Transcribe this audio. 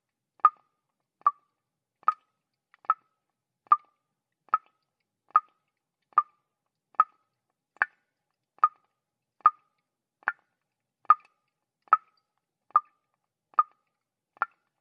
(no speech)